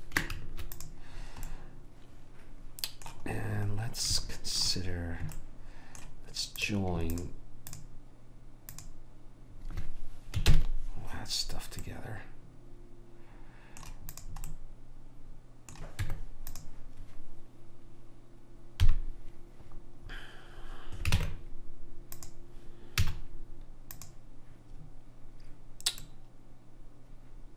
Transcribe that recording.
And let's consider, let's join all that stuff together.